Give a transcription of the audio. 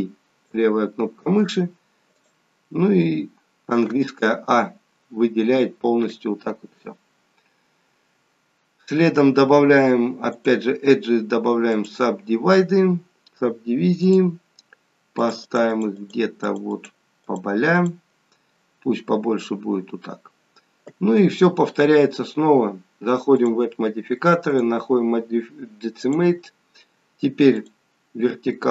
левая кнопка мыши. Ну и английская А выделяет полностью вот так вот все. Следом добавляем, опять же, Edge, добавляем Subdivide, Subdivизии. Поставим их где-то вот по болям. Пусть побольше будет вот так. Ну и все повторяется снова. Заходим в этот модификатор, находим Decimate. Теперь вертикально.